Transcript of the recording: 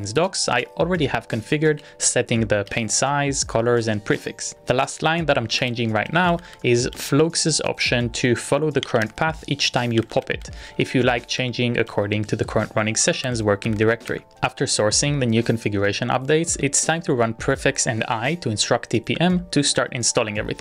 docs, I already have configured setting the paint size, colors, and prefix. The last line that I'm changing right now is Flowx's option to follow the current path each time you pop it, if you like changing according to the current running session's working directory. After sourcing the new configuration updates, it's time to run prefix and I to instruct TPM to start installing everything.